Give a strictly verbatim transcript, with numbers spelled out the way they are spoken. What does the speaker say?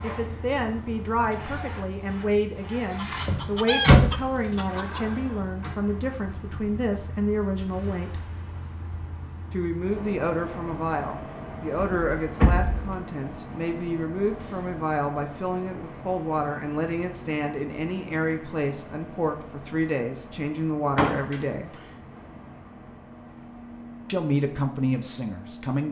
If it then be dried perfectly and weighed again, the weight of the coloring matter can be learned from the difference between this and the original weight. To remove the odor from a vial. The odor of its last contents may be removed from a vial by filling it with cold water and letting it stand in any airy place uncorked for three days, changing the water every day. You'll meet a company of singers coming